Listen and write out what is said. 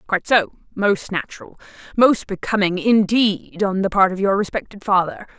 Quite so. Most natural. Most becoming, indeed, on the part of your respected father.